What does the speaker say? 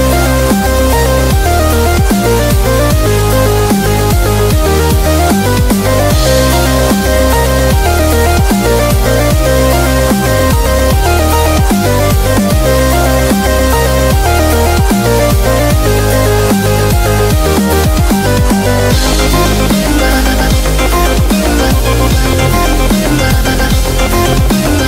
(no speech)